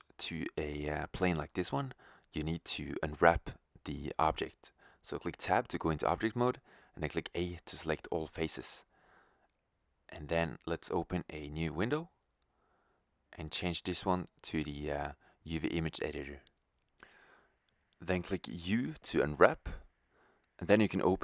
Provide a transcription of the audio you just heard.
to a plane like this one, you need to unwrap the object. So click Tab to go into object mode, and then click A to select all faces. And then let's open a new window and change this one to the UV image editor. Then click U to unwrap, and then you can open